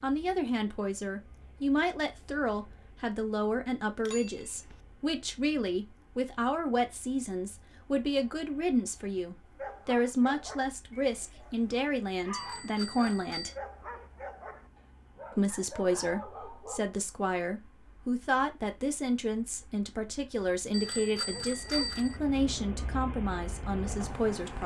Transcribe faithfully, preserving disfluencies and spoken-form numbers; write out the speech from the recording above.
On the other hand, Poyser, you might let Thurl have the lower and upper ridges, which really, with our wet seasons, would be a good riddance for you. There is much less risk in dairyland than cornland. Missus Poyser, said the squire, who thought that this entrance into particulars indicated a distant inclination to compromise on Missus Poyser's part.